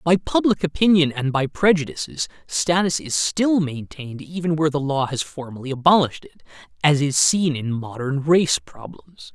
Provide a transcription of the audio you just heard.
By public opinion and by prejudices, status is still maintained even where the law has formally abolished it, as is seen in modern race problems.